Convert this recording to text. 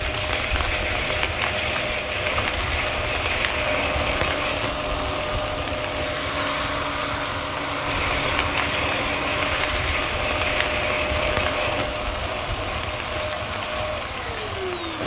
(no speech)